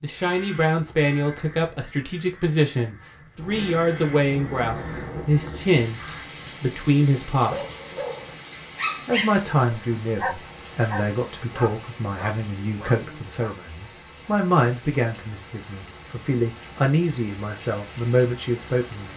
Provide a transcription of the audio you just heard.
The shiny brown spaniel took up a strategic position 3 yards away and growled, his chin between his paws. As my time drew nearer, and there got to be talk of my having a new coat for the ceremony, my mind began to misgive me for feeling uneasy in myself the moment she had spoken.